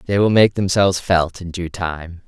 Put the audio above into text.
They will make themselves felt in due time.